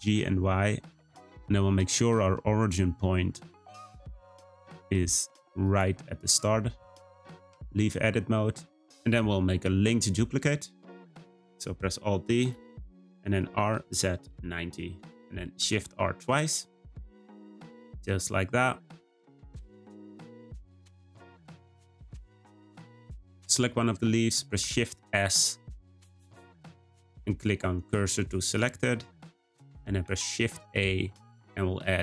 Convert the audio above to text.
G and Y, and I will make sure our origin point is right at the start. Leave edit mode, and then we'll make a linked duplicate. So press Alt D and then RZ90 and then Shift R twice, just like that. Select one of the leaves, press Shift S and click on cursor to selected, and then press Shift A and we'll add